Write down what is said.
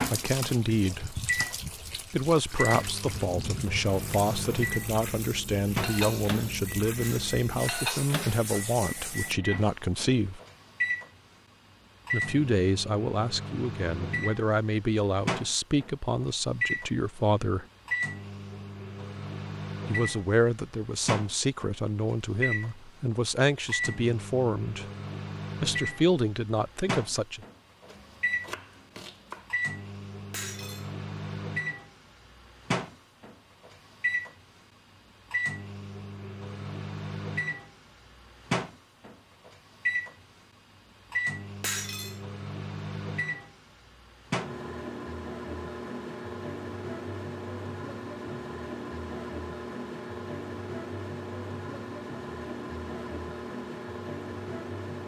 I can't indeed. It was perhaps the fault of Michel Foss that he could not understand that a young woman should live in the same house with him and have a want which he did not conceive. In a few days I will ask you again whether I may be allowed to speak upon the subject to your father. He was aware that there was some secret unknown to him, and was anxious to be informed. Mr. Fielding did not think of such a